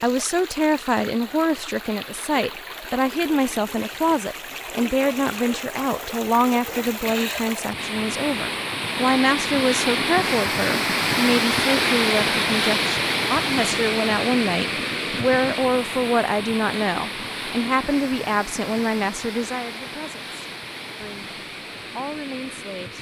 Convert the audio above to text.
I was so terrified and horror-stricken at the sight that I hid myself in a closet and dared not venture out till long after the bloody transaction was over. Why Master was so careful of her may be safely left to conjecture. Aunt Hester went out one night, where or for what I do not know, and happened to be absent when my master desired her presence. All remained slaves